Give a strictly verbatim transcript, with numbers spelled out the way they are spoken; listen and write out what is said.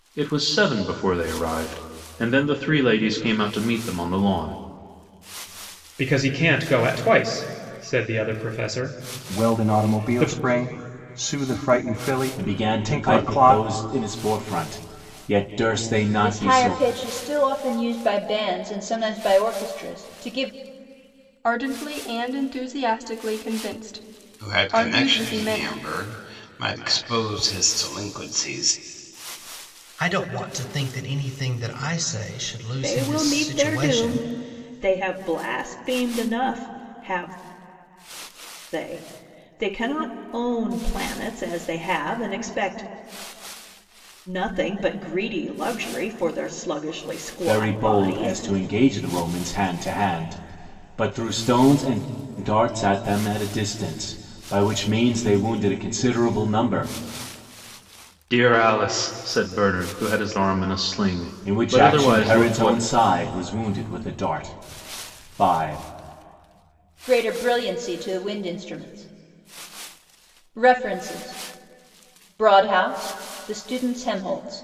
It was seven before they arrived, and then the three ladies came out to meet them on the lawn. "Because he can't go at twice," said the other professor. Weld an automobile spring, soothe a frightened filly, and began to cut clothes in his forefront. Yet durst they not be so... This higher pitch is still often used by bands and sometimes by orchestras to give... Ardently and enthusiastically convinced. Who had connections in Hamburg might expose his delinquencies. I don't want to think that anything that I say should lose they in this situation. They will meet their doom. They have blasphemed enough, have they? They cannot own planets as they have and expect nothing but greedy luxury for their sluggishly squat Very bold bodies. As to engage the Romans hand to hand, but threw stones and darts at them at a distance, by which means they wounded a considerable number. "Dear Alice," said Bernard, who had his arm in a sling, in which but action Herod's own side was wounded with a dart. Five. Greater brilliancy to the wind instruments. References: Broadhouse, The Student's Helmholtz.